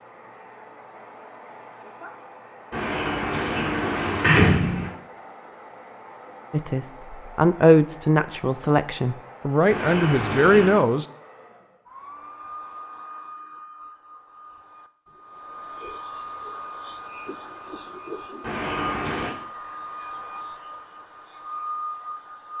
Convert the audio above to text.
It is an ode to natural selection. Right under his very nose.